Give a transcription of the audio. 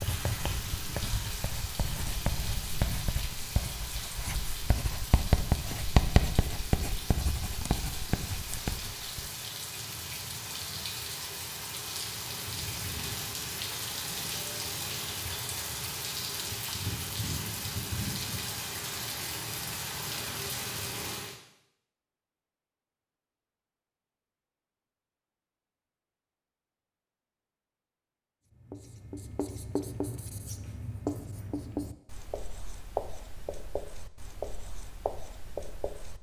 (no speech)